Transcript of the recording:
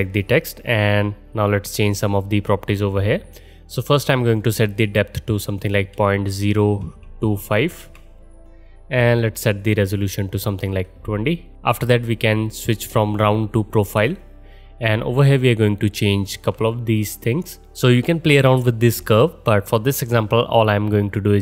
the text. And now let's change some of the properties over here. So first I'm going to set the depth to something like 0.025, and let's set the resolution to something like 20. After that we can switch from round to profile, and over here we are going to change a couple of these things. So you can play around with this curve, but for this example all I'm going to do is